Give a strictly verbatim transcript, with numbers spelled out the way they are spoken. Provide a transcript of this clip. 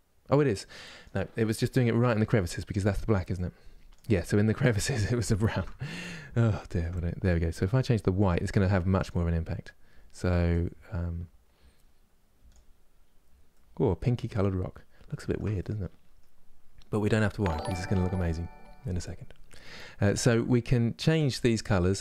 Oh, it is. No, it was just doing it right in the crevices because that's the black, isn't it? Yeah, so in the crevices it was a brown. Oh dear, there we go. So if I change the white, it's going to have much more of an impact. So, um, oh, pinky coloured rock. Looks a bit weird, doesn't it? But we don't have to worry because it's going to look amazing in a second. Uh, so we can change these colours